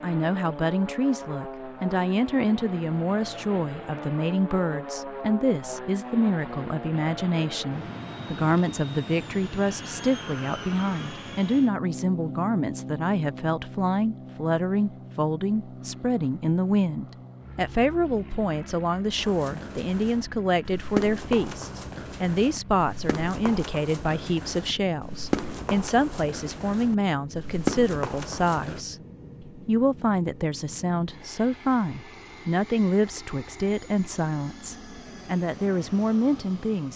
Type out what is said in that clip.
I know how budding trees look, and I enter into the amorous joy of the mating birds, and this is the miracle of imagination. The garments of the Victory thrust stiffly out behind, and do not resemble garments that I have felt flying, fluttering, folding, spreading in the wind. At favorable points along the shore the Indians collected for their feasts, and these spots are now indicated by heaps of shells, in some places forming mounds of considerable size. You will find that there's a sound so fine, nothing lives twixt it and silence, and that there is more meant in things